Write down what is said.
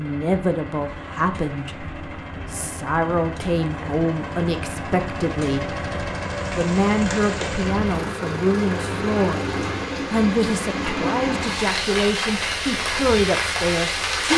inevitable happened. Cyril came home unexpectedly. The man heard the piano from William's floor, and with a surprised ejaculation, he hurried upstairs,